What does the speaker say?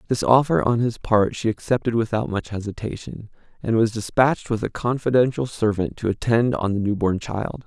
This offer on his part she accepted without much hesitation, and was dispatched with a confidential servant to attend on the newborn child.